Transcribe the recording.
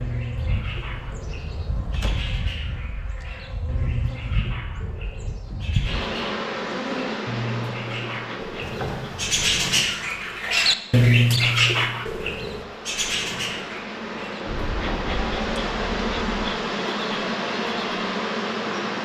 (no speech)